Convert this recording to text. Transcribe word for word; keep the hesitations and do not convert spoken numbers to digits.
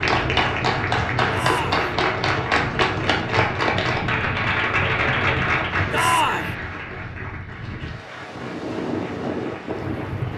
(no speech)